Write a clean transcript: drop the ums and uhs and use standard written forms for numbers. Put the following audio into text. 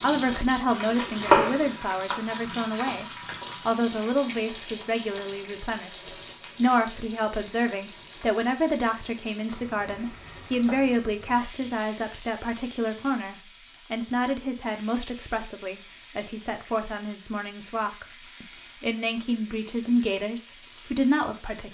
Oliver could not help noticing that the withered flowers were never thrown away, although the little vase was regularly replenished; nor could he help observing that whenever the doctor came into the garden he invariably cast his eyes up to that particular corner, and nodded his head most expressively as he set forth on his morning's walk, in nankeen breeches and gaiters, who did not look particularly well.